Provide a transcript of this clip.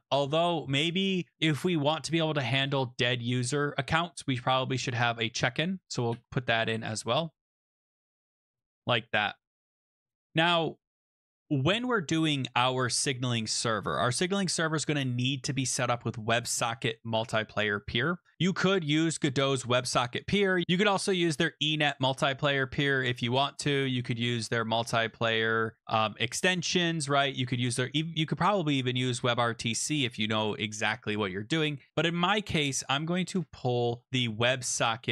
Although maybe if we want to be able to handle dead user accounts, we probably should have a check-in. So we'll put that in as well. Like that. Now, when we're doing our signaling server is going to need to be set up with WebSocket multiplayer peer. You could use Godot's WebSocket peer. You could also use their eNet multiplayer peer if you want to. You could use their multiplayer extensions, right? You could use you could probably even use WebRTC if you know exactly what you're doing. But in my case, I'm going to pull the WebSocket